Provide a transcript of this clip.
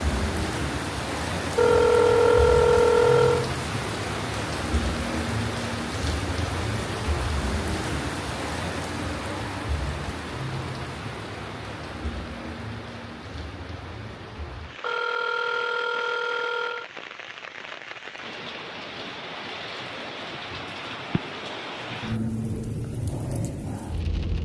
(no speech)